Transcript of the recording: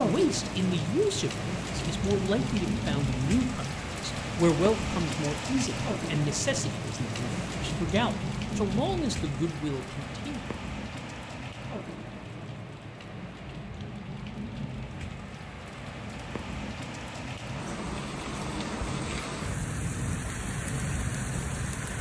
waste in the use of goods is more likely to be found in new countries, where wealth comes more easily and necessity is not encouraged frugality, so long as the goodwill continues.